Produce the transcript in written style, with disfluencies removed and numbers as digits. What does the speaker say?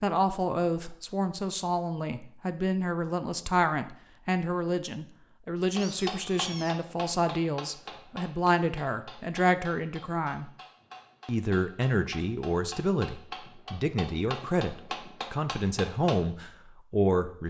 That awful oath, sworn so solemnly, had been her relentless tyrant, and her religion, a religion of superstition and of false ideals, had blinded her and dragged her into crime. Either energy or stability, dignity or credit, confidence at home or